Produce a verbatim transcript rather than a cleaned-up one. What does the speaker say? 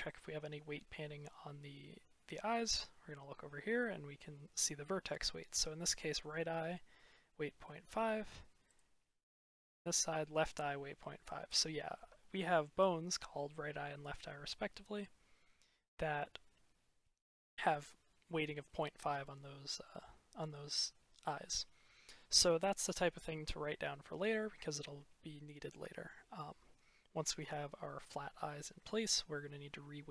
check if we have any weight panning on the, the eyes. We're going to look over here and we can see the vertex weights. So in this case, right eye, weight zero point five. This side, left eye, weight zero point five. So yeah, we have bones called right eye and left eye respectively that have weighting of zero point five on those, uh, on those eyes. So that's the type of thing to write down for later because it'll be needed later. Um, once we have our flat eyes in place, we're going to need to re-weight